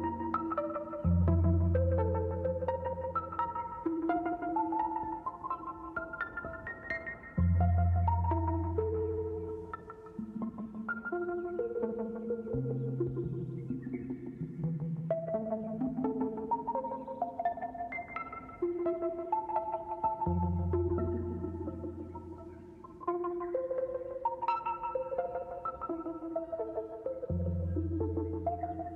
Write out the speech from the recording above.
(no speech)